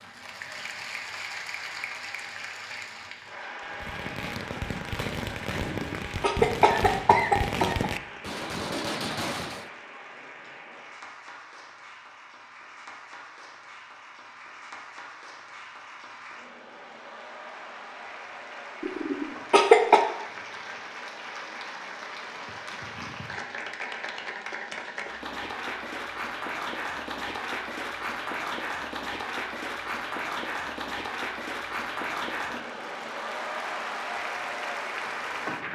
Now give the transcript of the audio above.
(no speech)